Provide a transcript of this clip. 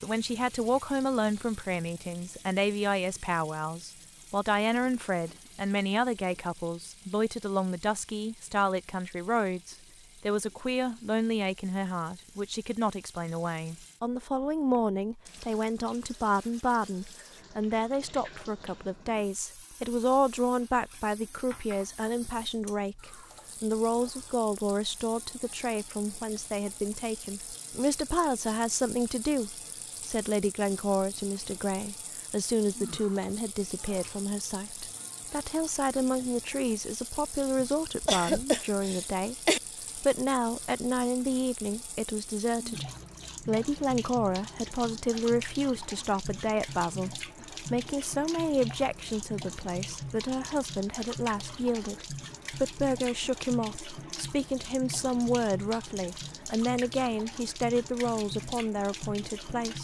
when she had to walk home alone from prayer meetings and AVIS powwows, while Diana and Fred, and many other gay couples, loitered along the dusky, starlit country roads, there was a queer, lonely ache in her heart, which she could not explain away. On the following morning, they went on to Baden-Baden, and there they stopped for a couple of days. It was all drawn back by the croupier's unimpassioned rake, and the rolls of gold were restored to the tray from whence they had been taken. "Mr. Palliser has something to do," said Lady Glencora to Mr. Grey, as soon as the two men had disappeared from her sight. "That hillside among the trees is a popular resort at Baden during the day, but now, at 9 in the evening, it was deserted." Lady Glencora had positively refused to stop a day at Basle, making so many objections to the place that her husband had at last yielded. But Burgo shook him off, speaking to him some word roughly, and then again he steadied the rolls upon their appointed place.